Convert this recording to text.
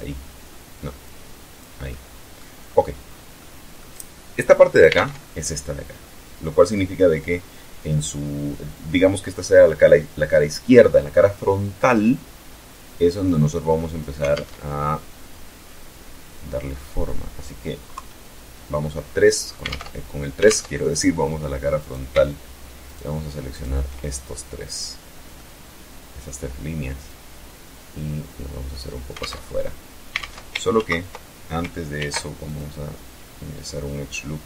Ahí. No. Ahí. Ok. Esta parte de acá es esta de acá. Lo cual significa de que en su... digamos que esta sea la cara izquierda, la cara frontal, es donde nosotros vamos a empezar a darle forma. Así que vamos a 3. Con el 3 quiero decir, vamos a la cara frontal. Y vamos a seleccionar estos 3. Esas 3 líneas. Y lo vamos a hacer un poco hacia afuera. Solo que antes de eso vamos a hacer un edge loop